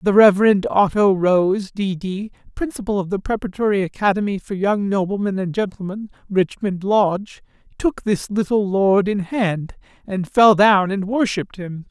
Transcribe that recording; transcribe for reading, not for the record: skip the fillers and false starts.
The Reverend Otto Rose, D.D., principal of the Preparatory Academy for Young Noblemen and Gentlemen, Richmond Lodge, took this little lord in hand, and fell down and worshipped him.